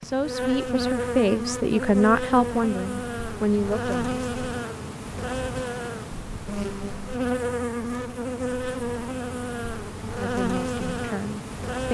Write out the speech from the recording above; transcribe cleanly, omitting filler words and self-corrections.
So sweet was her face that you could not help wondering when you looked at her.